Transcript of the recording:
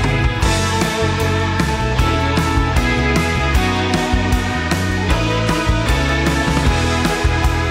(no speech)